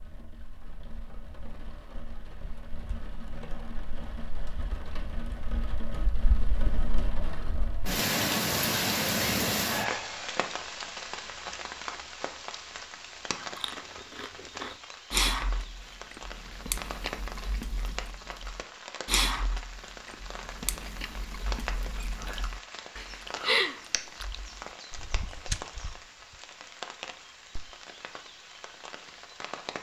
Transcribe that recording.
(no speech)